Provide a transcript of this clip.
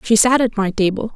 She sat at my table.